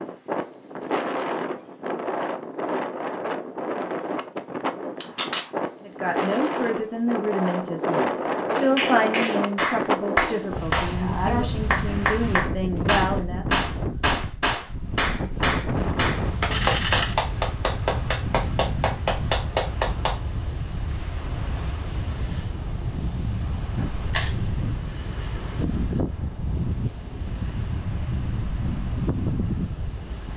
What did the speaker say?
They've got no further than the rudiments as yet, still finding an insuperable difficulty in distinguishing between doing a thing well enough